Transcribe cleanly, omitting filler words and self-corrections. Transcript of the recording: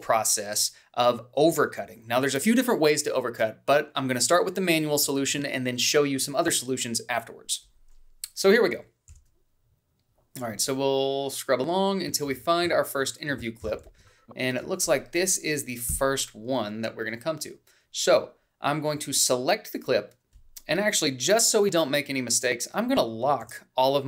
process of overcutting. Now, there's a few different ways to overcut, but I'm going to start with the manual solution and then show you some other solutions afterwards. So here we go. All right, so we'll scrub along until we find our first interview clip. And it looks like this is the first one that we're going to come to. So I'm going to select the clip. And actually, just so we don't make any mistakes, I'm going to lock all of